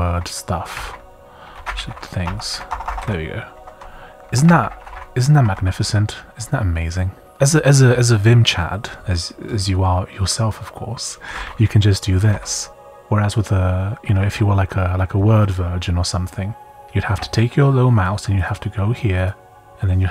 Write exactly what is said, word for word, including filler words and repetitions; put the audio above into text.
uh, stuff. Things. There we go. Isn't that isn't that magnificent? Isn't that amazing? As a as a as a Vim Chad, as as you are yourself, of course, you can just do this. Whereas with a you know, if you were like a like a Word version or something, you'd have to take your little mouse and you'd have to go here, and then you